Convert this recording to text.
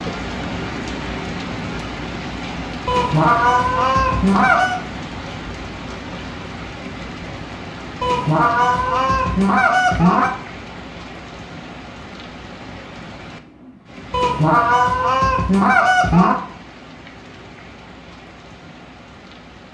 (no speech)